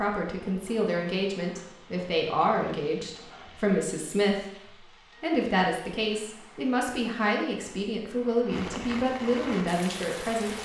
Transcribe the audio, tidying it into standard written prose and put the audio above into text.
proper to conceal their engagement, if they are engaged, from Mrs. Smith, and if that is the case, it must be highly expedient for Willoughby to be but little in Devonshire at present.